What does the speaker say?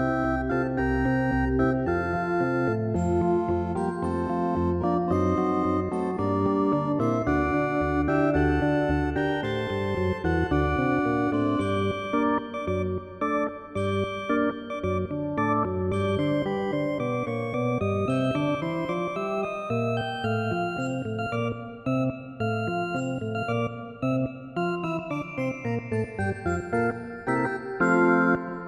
(no speech)